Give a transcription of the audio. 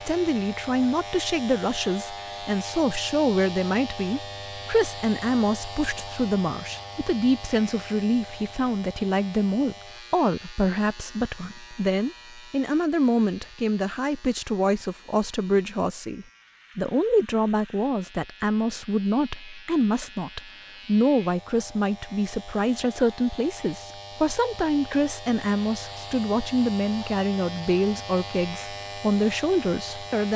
Tenderly trying not to shake the rushes and so show where they might be, Chris and Amos pushed through the marsh. With a deep sense of relief, he found that he liked them all. All, perhaps, but one. Then, in another moment, came the high-pitched voice of Osterbridge Hawsey. The only drawback was that Amos would not, and must not, know why Chris might be surprised at certain places. For some time, Chris and Amos stood watching the men carrying out bales or kegs on their shoulders.